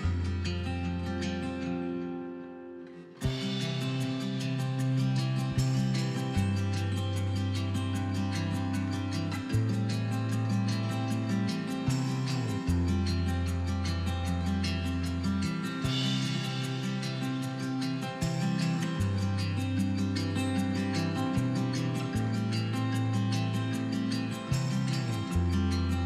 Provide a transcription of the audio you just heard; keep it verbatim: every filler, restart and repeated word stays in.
(no speech)